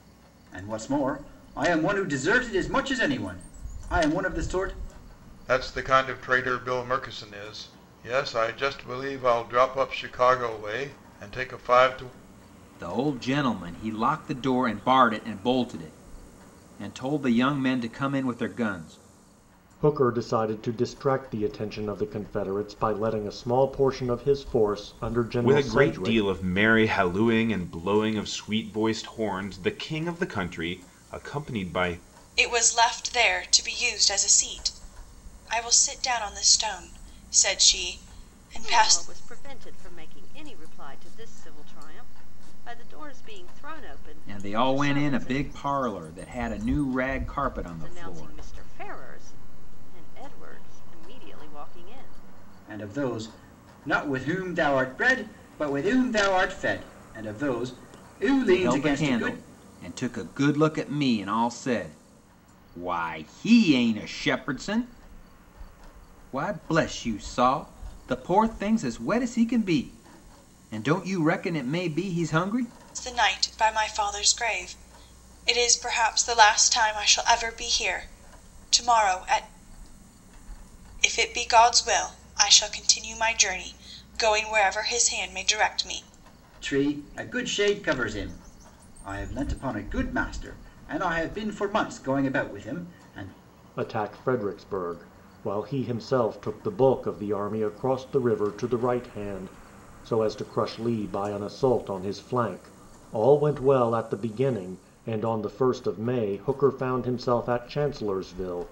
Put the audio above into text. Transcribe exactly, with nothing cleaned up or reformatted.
And what's more, I am one who deserves it as much as anyone. I am one of the sort... That's the kind of traitor Bill Murkison is. Yes, I just believe I'll drop up Chicago way and take a five to... The old gentleman, he locked the door and barred it and bolted it, and told the young men to come in with their guns. Hooker decided to distract the attention of the Confederates by letting a small portion of his force under General With a great Sedgwick, deal of merry hallooing and blowing of sweet-voiced horns, the king of the country, accompanied by... It was left there to be used as a seat. I will sit down on this stone, said she, and passed... was prevented from making any reply to this civil triumph by the doors being thrown open. And they all went in a big parlor that had a new rag carpet on the floor. Mister Ferrers and Edwards immediately walking in. And of those, not with whom thou art bred, but with whom thou art fed. And of those, who leans against a good... and took a good look at me and all said, Why, he ain't a Shepherdson. Why, bless you, Saul, the poor thing's as wet as he can be. And don't you reckon it may be he's hungry? It's the night by my father's grave. It is perhaps the last time I shall ever be here. Tomorrow at... If it be God's will, I shall continue my journey, going wherever his hand may direct me. Tree, a good shade covers him. I have lent upon a good master, and I have been for months going about with him, and... attacked Fredericksburg, while he himself took the bulk of the army across the river to the right hand, so as to crush Lee by an assault on his flank. All went well at the beginning, and on the first of May Hooker found himself at Chancellorsville,